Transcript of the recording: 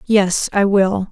Yes, I will.